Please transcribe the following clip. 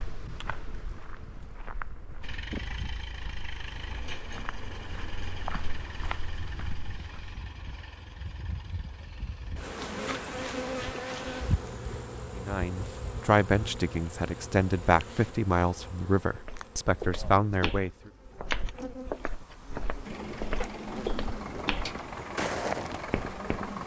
Dry bench diggings had extended back 50 miles from the river. Inspectors found their way through.